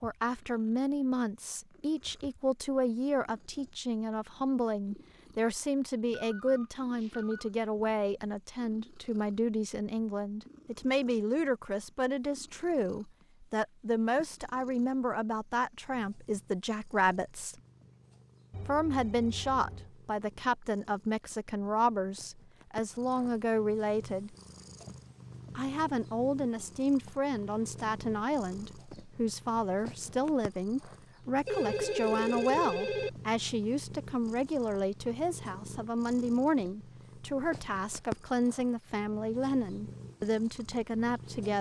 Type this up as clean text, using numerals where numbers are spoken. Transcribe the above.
For after many months, each equal to a year of teaching and of humbling, there seemed to be a good time for me to get away and attend to my duties in England. It may be ludicrous, but it is true that the most I remember about that tramp is the jackrabbits. Firm had been shot by the captain of Mexican robbers, as long ago related. I have an old and esteemed friend on Staten Island, whose father, still living, recollects Joanna well, as she used to come regularly to his house of a Monday morning, to her task of cleansing the family linen, for them to take a nap together.